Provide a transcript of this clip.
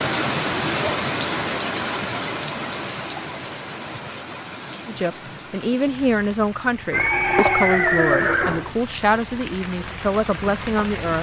Egypt, and even here in his own country, was colored glory, and the cool shadows of the evening fell like a blessing on the earth.